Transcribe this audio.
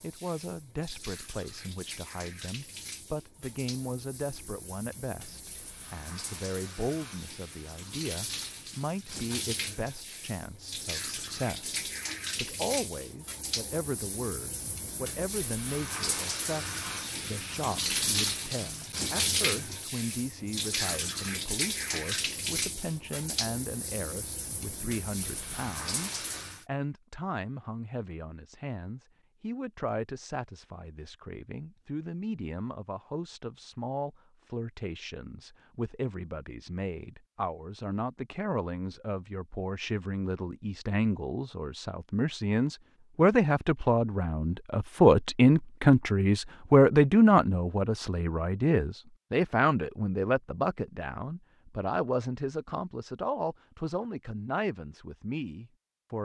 It was a desperate place in which to hide them, but the game was a desperate one at best, and the very boldness of the idea might be its best chance of success. But always, whatever the word, whatever the nature of theft, the shop would tell. At first, when D.C. retired from the police force with a pension and an heiress with £300, and time hung heavy on his hands, he would try to satisfy this craving through the medium of a host of small flirtations with everybody's maid. Ours are not the carolings of your poor shivering little East Angles or South Mercians, where they have to plod round afoot in countries where they do not know what a sleigh ride is. They found it when they let the bucket down, but I wasn't his accomplice at all. 'Twas only connivance with me.